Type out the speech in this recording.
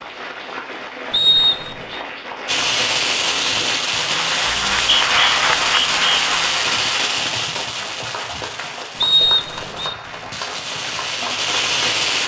(no speech)